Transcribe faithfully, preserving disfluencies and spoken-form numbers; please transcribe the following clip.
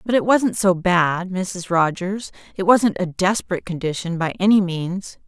But it wasn't so bad, Missus Rogers. It wasn't a desperate condition by any means.